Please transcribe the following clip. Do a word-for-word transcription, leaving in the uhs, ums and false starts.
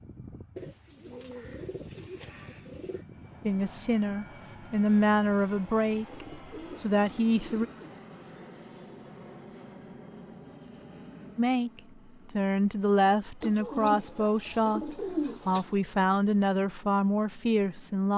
A sinner in the manner of a brake, so that he through make turn to the left in a crossbow shot, off we found another far more fierce and